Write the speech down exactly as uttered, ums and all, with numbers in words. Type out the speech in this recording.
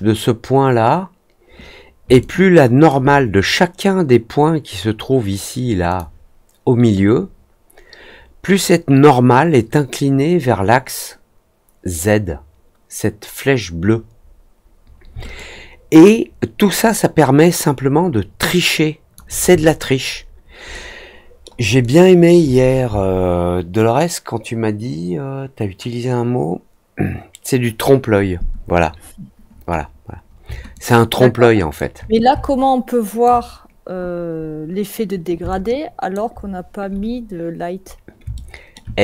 de ce point-là est plus la normale de chacun des points qui se trouvent ici, là, au milieu, plus cette normale est inclinée vers l'axe Z, cette flèche bleue. Et tout ça, ça permet simplement de tricher. C'est de la triche. J'ai bien aimé hier, euh, Dolores, quand tu m'as dit, euh, tu as utilisé un mot, c'est du trompe-l'œil. Voilà. Voilà. voilà. C'est un trompe-l'œil, en fait. Mais là, comment on peut voir euh, l'effet de dégradé alors qu'on n'a pas mis de light?